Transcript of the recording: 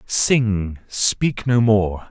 Sing, speak no more.